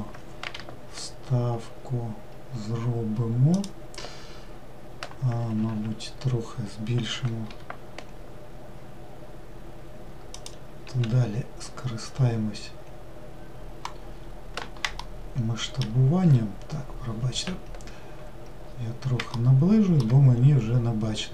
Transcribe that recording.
вставку зробимо, мабуть, трохи збільшимо. Далі скористаємось масштабуванням. Так, пробачте, я трохи наближую, бо мені вже не бачно.